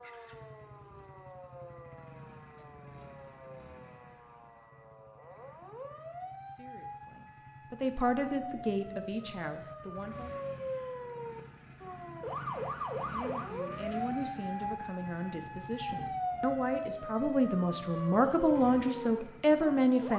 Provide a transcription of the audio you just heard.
Seriously. But they parted at the gate of each house, the one and interviewed anyone who seemed of a coming on disposition. Snow White is probably the most remarkable laundry soap ever manufactured.